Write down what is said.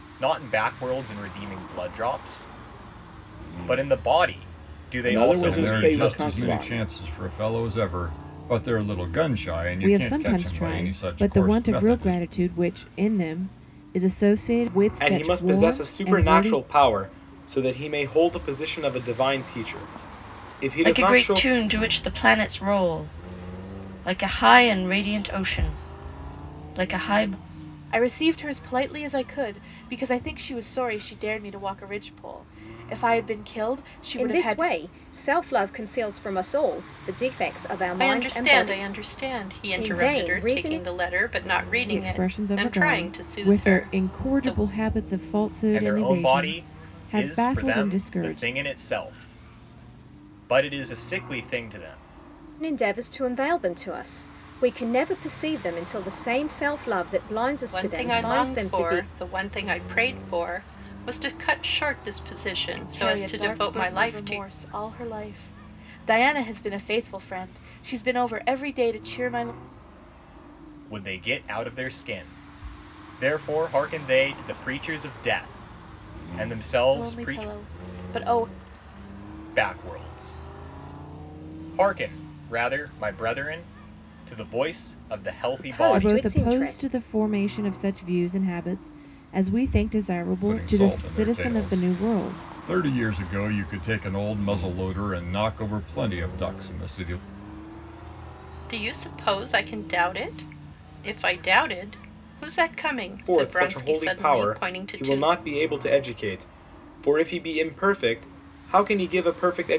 Not in Backworlds and redeeming blood drops, but in the body. Do they also have just as many chances for a fellow as ever, but they're a little gun-shy, and you can't catch them by any such but the want of real gratitude which, in them, is associated with and he must possess a supernatural power, so that he may hold the position of a divine teacher. If he does not show... Like a great tune to which the planets roll, like a high and radiant ocean, like a high... I received her as politely as I could, because I think she was sorry she dared me to walk a ridgepole. If I had been killed, she would have had... In this way, self-love conceals from us all the defects of our minds and bodies. I understand. He interrupted her, taking the letter, but not reading it, and trying to soothe her. With her incorrigible habits of falsehood and evasion, own body has baffled and discouraged. The thing in itself. But it is a sickly thing to them. Endeavors to unveil them to us. We can never perceive them until the same self-love that blinds us to them blinds them to be... The one thing I prayed for was to cut short this position so as to devote my life to all her life. Diana has been a faithful friend. She's been over every day to cheer my... Would they get out of their skin? Therefore hearken they to the preachers of death, and themselves preach... But oh... Backworlds. Hearken, rather, my brethren, to the voice of the healthy body. Both opposed to the formation of such views and habits as we think desirable to the citizen of the New World. 30 years ago, you could take an old muzzle loader and knock over plenty of ducks in the city. Do you suppose I can doubt it? If I doubted, who's that coming? Said Vronsky suddenly, pointing to he will not be able to educate. For if he be imperfect, how can he give a perfect education?